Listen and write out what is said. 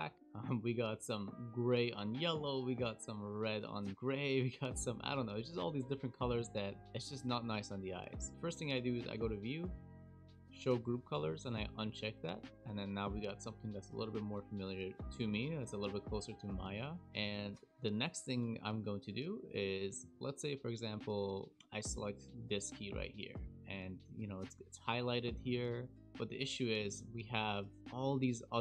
We got some gray on yellow, we got some red on gray, we got some, I don't know, it's just all these different colors that it's just not nice on the eyes. First thing I do is I go to view, show group colors, and I uncheck that, and then now we got something that's a little bit more familiar to me, that's a little bit closer to Maya. And the next thing I'm going to do is, let's say for example I select this key right here, and you know it's highlighted here, but the issue is we have all these other